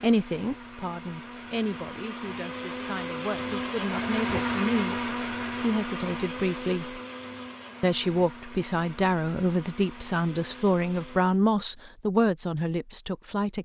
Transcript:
anything, pardon, anybody who does this kind of work is good enough native for me." He hesitated briefly. As she walked beside Darrow over the deep, soundless flooring of brown moss, the words on her lips took flight